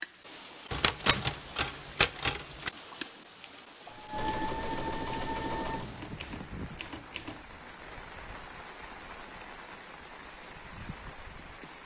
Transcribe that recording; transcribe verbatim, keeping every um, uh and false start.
(no speech)